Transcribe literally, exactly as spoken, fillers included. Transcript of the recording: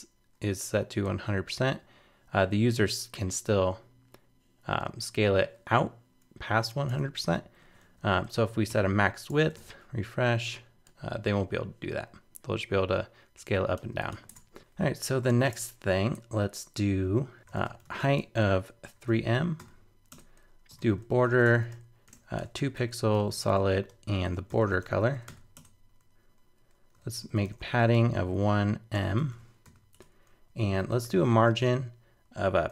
is set to one hundred percent, uh, the users can still um, scale it out past one hundred percent. Um, so if we set a max width, refresh, uh, they won't be able to do that. They'll just be able to scale it up and down. All right, so the next thing, let's do uh, height of three M. Let's do border, uh, two pixel solid, and the border color. Let's make padding of one M. And let's do a margin of a